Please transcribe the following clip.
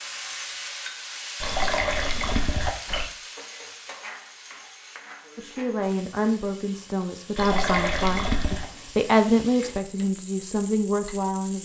The tree lay in unbroken stillness without a sign of life. They evidently expected him to do something worth while in the